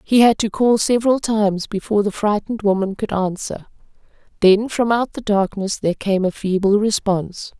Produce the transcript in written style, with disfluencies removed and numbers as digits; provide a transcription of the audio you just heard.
He had to call several times before the frightened woman could answer. Then from out the darkness there came a feeble response.